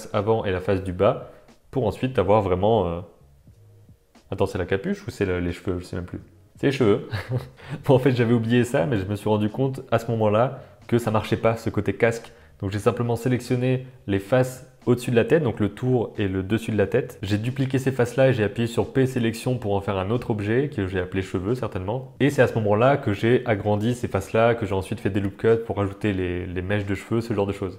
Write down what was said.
avant et la face du bas pour ensuite avoir vraiment... Attends, c'est la capuche ou c'est les cheveux? Je sais même plus. C'est les cheveux. Bon, en fait, j'avais oublié ça, mais je me suis rendu compte à ce moment-là que ça marchait pas, ce côté casque. Donc, j'ai simplement sélectionné les faces au-dessus de la tête, donc le tour et le dessus de la tête. J'ai dupliqué ces faces-là et j'ai appuyé sur P sélection pour en faire un autre objet que j'ai appelé cheveux certainement. Et c'est à ce moment-là que j'ai agrandi ces faces-là, que j'ai ensuite fait des loop cuts pour rajouter les mèches de cheveux, ce genre de choses.